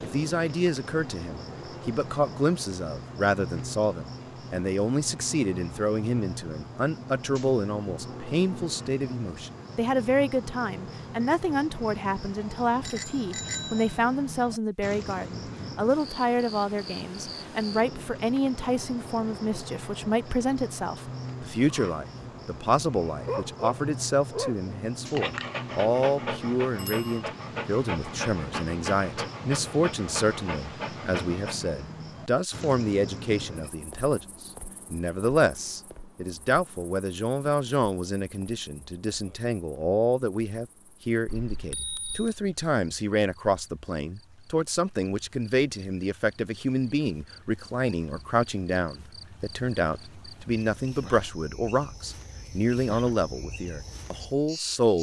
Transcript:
These ideas occurred to him, he but caught glimpses of rather than saw them, and they only succeeded in throwing him into an unutterable and almost painful state of emotion. They had a very good time, and nothing untoward happened until after tea, when they found themselves in the berry garden, a little tired of all their games, and ripe for any enticing form of mischief which might present itself. The future life, the possible life which offered itself to him henceforth, all pure and radiant, filled him with tremors and anxiety. Misfortune certainly, as we have said, does form the education of the intelligence. Nevertheless, it is doubtful whether Jean Valjean was in a condition to disentangle all that we have here indicated. 2 or 3 times he ran across the plain, towards something which conveyed to him the effect of a human being reclining or crouching down, that turned out to be nothing but brushwood or rocks, nearly on a level with the earth. A whole soul